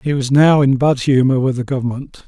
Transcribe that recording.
He was now in bad humour with the government.